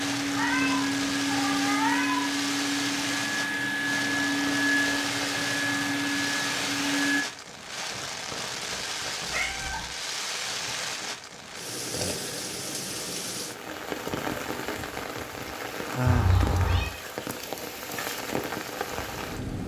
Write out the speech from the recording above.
(no speech)